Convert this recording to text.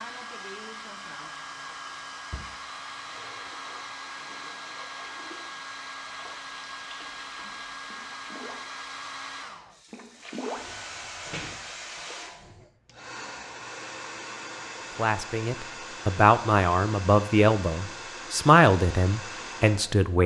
Não peguei o chanfrado. Clasping it about my arm above the elbow, smiled at him, and stood waiting.